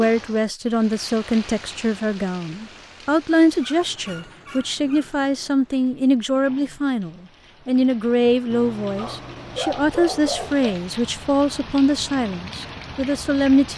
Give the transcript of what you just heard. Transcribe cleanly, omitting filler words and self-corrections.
where it rested on the silken texture of her gown, outlines a gesture which signifies something inexorably final, and in a grave, low voice, she utters this phrase which falls upon the silence with a solemnity